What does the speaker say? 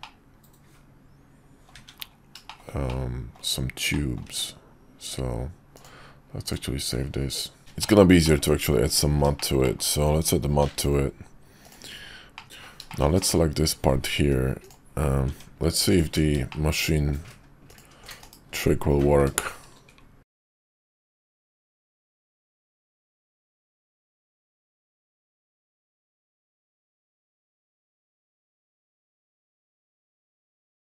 some tubes. So let's actually save this. It's gonna be easier to actually add some mud to it. So let's add the mud to it. Now let's select this part here. Let's see if the machine trick will work.